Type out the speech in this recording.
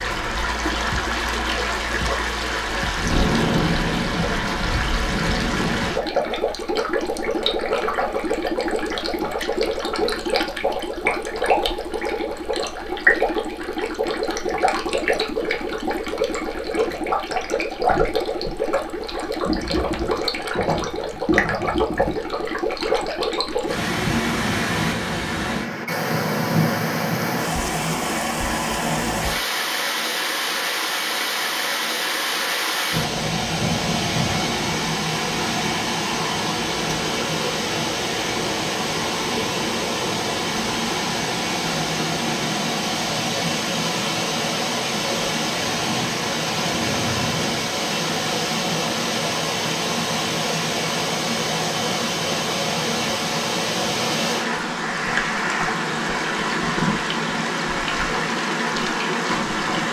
(no speech)